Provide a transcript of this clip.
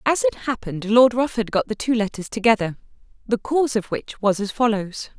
As it happened, Lord Rufford got the two letters together, the cause of which was as follows.